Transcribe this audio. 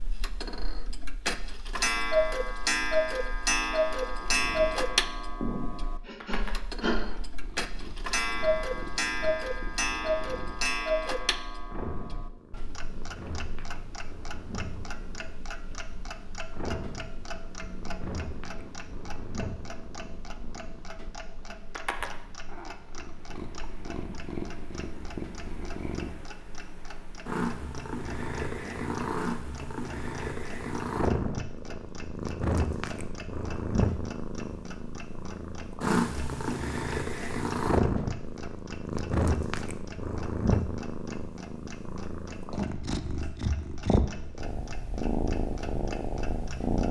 (no speech)